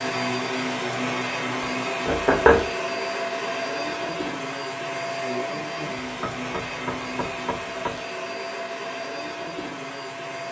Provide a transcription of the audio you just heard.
(no speech)